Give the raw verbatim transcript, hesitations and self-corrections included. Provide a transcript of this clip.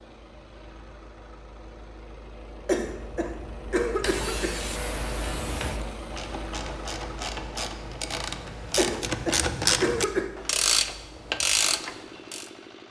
(no speech)